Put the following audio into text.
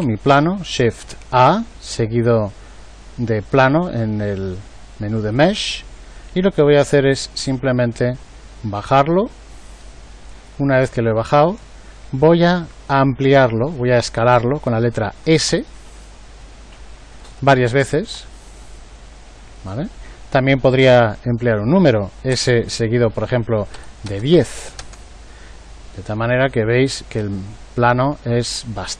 mi plano, Shift A, seguido de plano en el menú de Mesh, y lo que voy a hacer es simplemente bajarlo. Una vez que lo he bajado, voy a ampliarlo, voy a escalarlo con la letra S varias veces, ¿vale? También podría emplear un número, S seguido, por ejemplo, de 10, de tal manera que veis que el plano es bastante